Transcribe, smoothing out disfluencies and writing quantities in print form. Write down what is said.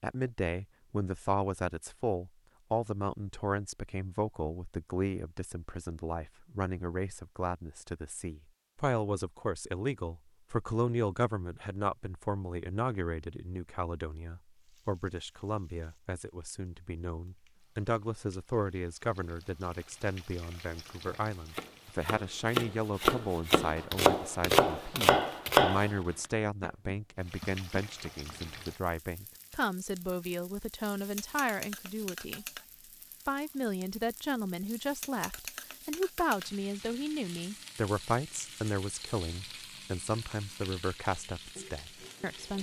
At midday, when the thaw was at its full, all the mountain torrents became vocal with the glee of disimprisoned life, running a race of gladness to the sea. Trial was of course illegal, for colonial government had not been formally inaugurated in New Caledonia, or British Columbia, as it was soon to be known, and Douglas's authority as governor did not extend beyond Vancouver Island. If it had a shiny yellow pebble inside only the size of a pea, the miner would stay on that bank and begin bench diggings into the dry bank. "Come," said Beauville with a tone of entire incredulity. $5 million to that gentleman who just left, and who bowed to me as though he knew me. There were fights, and there was killing, and sometimes the river cast up its dead. Your expense